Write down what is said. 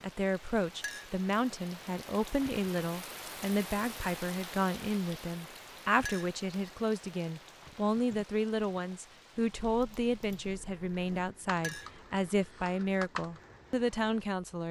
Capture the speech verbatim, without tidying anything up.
At their approach, the mountain had opened a little, and the bagpiper had gone in with them, after which it had closed again. Only the three little ones who told the adventures had remained outside, as if by a miracle. To the town councillor,